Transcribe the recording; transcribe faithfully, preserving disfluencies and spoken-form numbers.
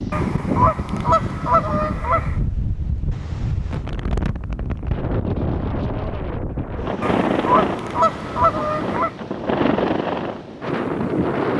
(no speech)